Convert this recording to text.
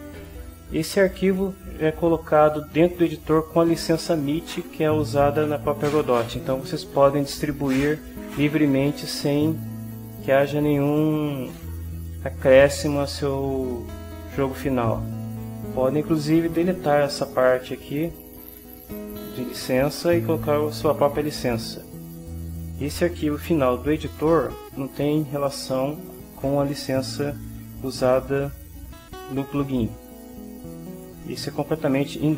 Esse arquivo é colocado dentro do editor com a licença MIT, que é usada na própria Godot. Então vocês podem distribuir livremente sem que haja nenhum acréscimo ao seu jogo final. Podem inclusive deletar essa parte aqui de licença e colocar a sua própria licença. Esse arquivo final do editor não tem relação com a licença usada no plugin. Isso é completamente independente.